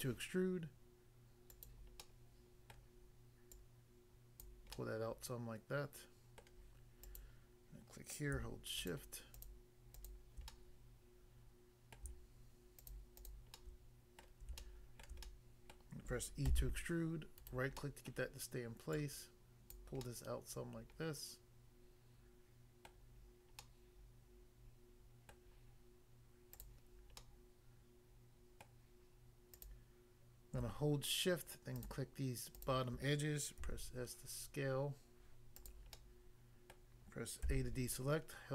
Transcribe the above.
to extrude. Pull that out some like that. And click here, hold shift. And press E to extrude. Right click to get that to stay in place. Pull this out some like this. I'm going to hold shift, then click these bottom edges, press S to scale, press A to deselect.